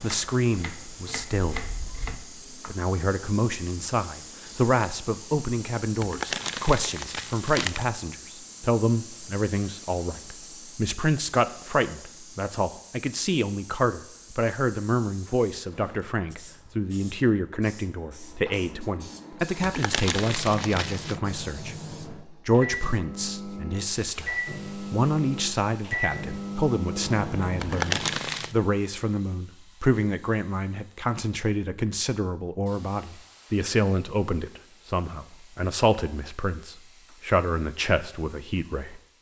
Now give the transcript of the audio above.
The scream was still, but now we heard a commotion inside, the rasp of opening cabin doors, questions from frightened passengers. "Tell them everything's all right. Miss Prince got frightened, that's all." I could see only Carter, but I heard the murmuring voice of Dr. Frank through the interior connecting door to A-20. At the captain's table I saw the object of my search. George Prince and his sister, one on each side of the captain. Told him what Snap and I had learned, the rays from the moon, proving that Grantline had concentrated a considerable ore body. The assailant opened it, somehow, and assaulted Miss Prince. Shot her in the chest with a heat ray.